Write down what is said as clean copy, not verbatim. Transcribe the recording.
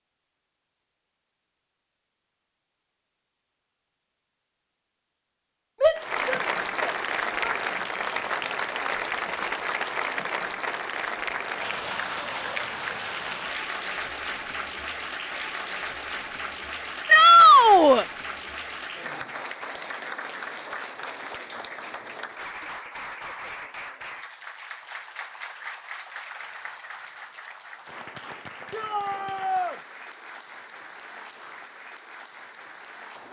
No!